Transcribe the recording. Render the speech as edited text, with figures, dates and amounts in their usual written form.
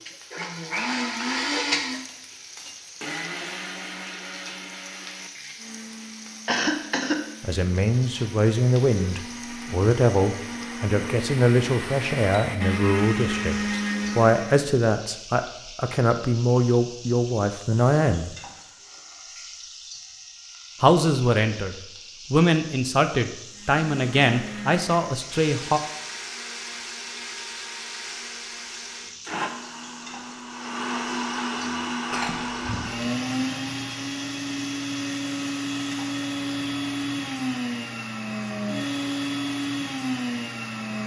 As a means of raising the wind, or the devil, and of getting a little fresh air in a rural district. Why, as to that, I cannot be more your wife than I am. Houses were entered, women insulted. Time and again, I saw a stray